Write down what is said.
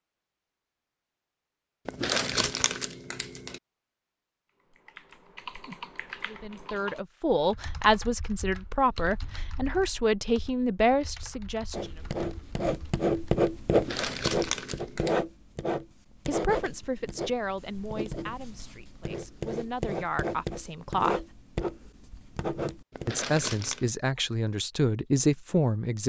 Within third of full, as was considered proper, and Hurstwood taking the barest suggestion of his preference for Fitzgerald and Moy's Adam Street place was another yard off the same cloth. Its essence is actually understood is a form existing